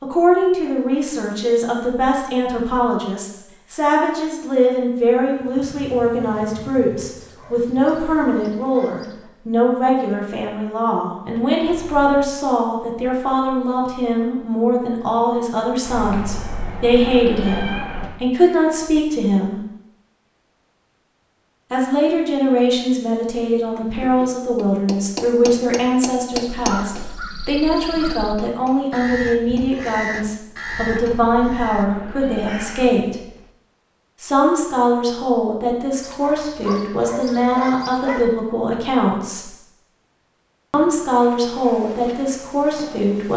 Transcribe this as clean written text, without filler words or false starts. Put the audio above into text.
According to the researches of the best anthropologists, savages live in very loosely organized groups, with no permanent ruler, no regular family law. And when his brothers saw that their father loved him more than all his other sons, they hated him and could not speak to him. As later generations meditated on the perils of the wilderness through which their ancestors passed, they naturally felt that only under the immediate guidance of a divine power could they have escaped. Some scholars hold that this coarse food was the manna of the biblical accounts.